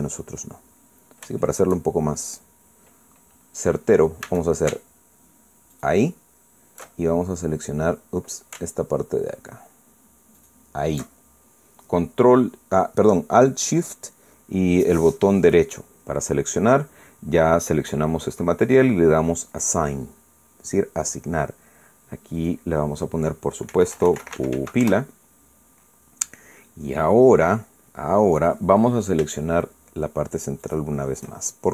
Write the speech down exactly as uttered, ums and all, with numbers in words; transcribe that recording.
nosotros no. Así que para hacerlo un poco más certero, vamos a hacer ahí y vamos a seleccionar ups, esta parte de acá. Ahí. Control, ah, perdón, Alt Shift y el botón derecho para seleccionar. Ya seleccionamos este material y le damos Assign, es decir, asignar. Aquí le vamos a poner, por supuesto, pupila. Y ahora, ahora vamos a seleccionar la parte central una vez más. ¿Por